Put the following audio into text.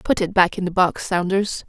Put it back in the box, Saunders.